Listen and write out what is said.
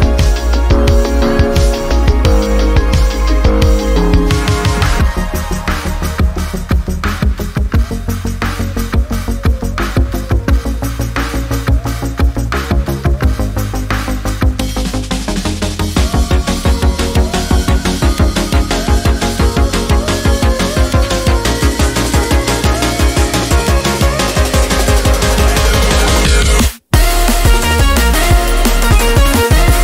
(no speech)